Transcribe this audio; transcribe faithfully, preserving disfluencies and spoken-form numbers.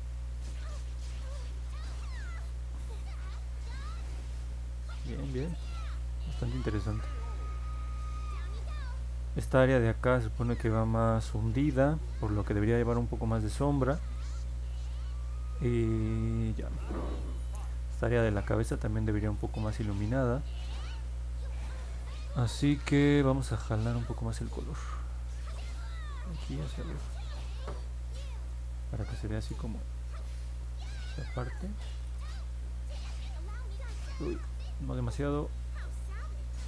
Bien, bien. Bastante interesante. Esta área de acá se supone que va más hundida, por lo que debería llevar un poco más de sombra. Y ya. Esta área de la cabeza también debería un poco más iluminada. Así que vamos a jalar un poco más el color. Aquí hacia arriba. Para que se vea así como esa parte. Uy, no demasiado.